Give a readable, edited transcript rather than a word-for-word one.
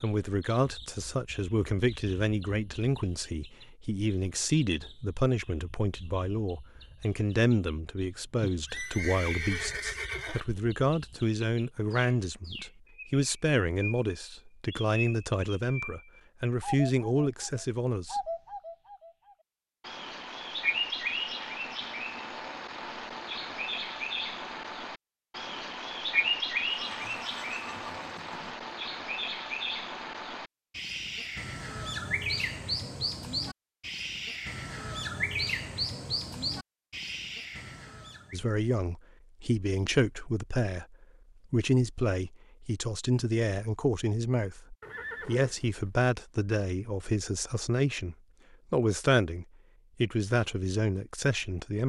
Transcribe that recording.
and with regard to such as were convicted of any great delinquency, he even exceeded the punishment appointed by law, and condemned them to be exposed to wild beasts. But with regard to his own aggrandizement, he was sparing and modest, declining the title of emperor, and refusing all excessive honours. Very young, he being choked with a pear, which in his play he tossed into the air and caught in his mouth. Yet he forbade the day of his assassination, notwithstanding it was that of his own accession to the